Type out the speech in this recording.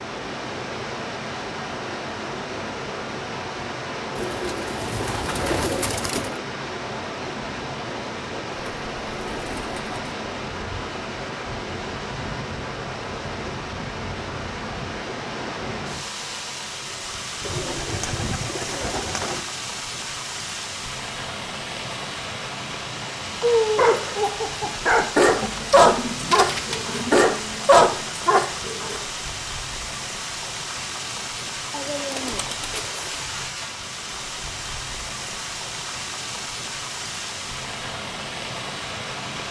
(no speech)